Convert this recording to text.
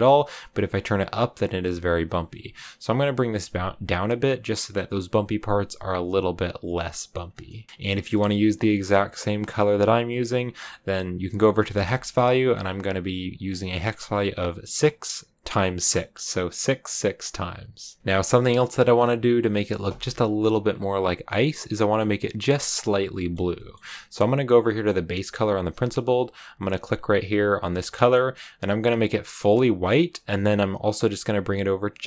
all, but if I turn it up, then it is very bumpy. So I'm going to bring this down a bit just so that those bumpy parts are a little bit less bumpy. And if you want to use the exact same color that I'm using, then you can go over to the hex value, and I'm going to be using a hex value of 6 times 6, so 6 times. Now something else that I want to do to make it look just a little bit more like ice is I want to make it just slightly blue. So I'm going to go over here to the base color on the Principled. I'm going to click right here on this color, and I'm going to make it fully white, and then I'm also just going to bring it over